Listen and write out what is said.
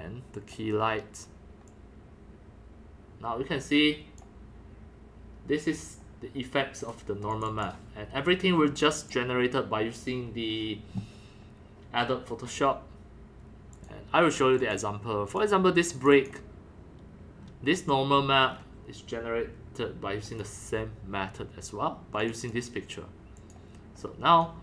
and the key light. Now you can see this is the effects of the normal map, and everything will just generated by using the Adobe Photoshop. And I will show you the example. For example, this break, this normal map is generated by using the same method as well, by using this picture. So now